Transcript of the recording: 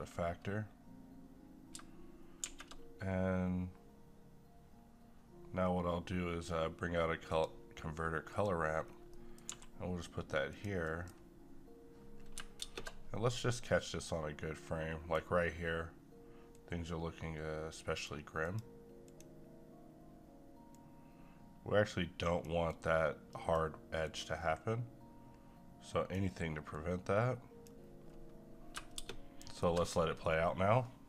a factor. And now what I'll do is bring out a converter color ramp, and we'll just put that here. And let's just catch this on a good frame, like right here. Things are looking especially grim. We actually don't want that hard edge to happen, so anything to prevent that. So let's let it play out now.